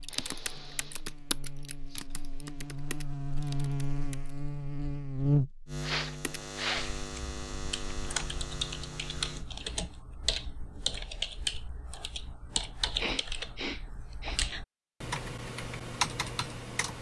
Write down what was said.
(no speech)